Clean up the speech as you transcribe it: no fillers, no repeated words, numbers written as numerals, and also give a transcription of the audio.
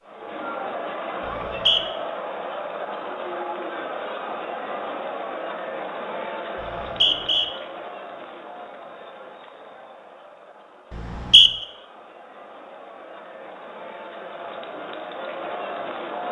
(no speech)